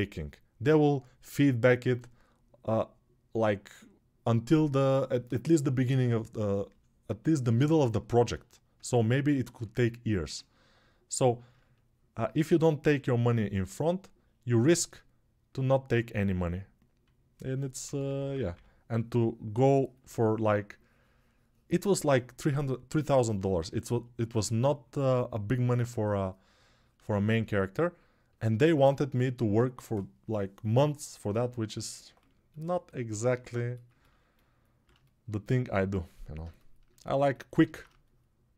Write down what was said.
clicking. They will feedback it like until at least the beginning of at least the middle of the project. So maybe it could take years. So if you don't take your money in front, you risk to not take any money. And it's yeah, and to go for like, it was like $3,000. It was not a big money for a main character, and they wanted me to work for like months for that, which is not exactly the thing I do, you know. I like quick